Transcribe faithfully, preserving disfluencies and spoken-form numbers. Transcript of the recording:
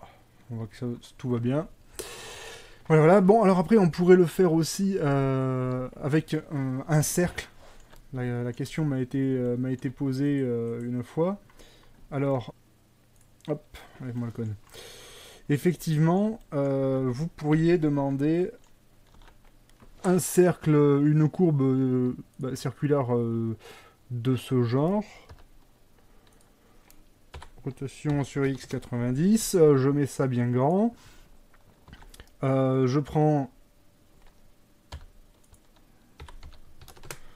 On voit que ça, tout va bien. Voilà, voilà. Bon, alors après, on pourrait le faire aussi euh, avec un, un cercle. La, la question m'a été, euh, m'a été posée euh, une fois. Alors, hop, enlève-moi le cône. Effectivement, euh, vous pourriez demander un cercle, une courbe euh, bah, circulaire euh, de ce genre. Rotation sur X quatre-vingt-dix, euh, je mets ça bien grand. Euh, je prends